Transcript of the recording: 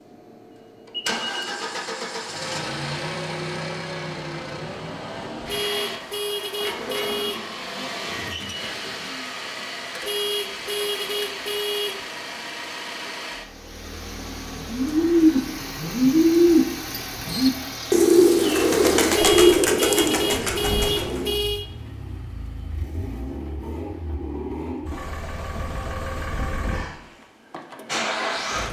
(no speech)